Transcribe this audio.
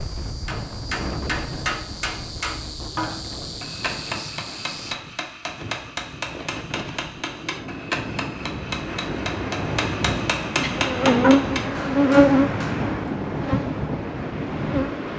(no speech)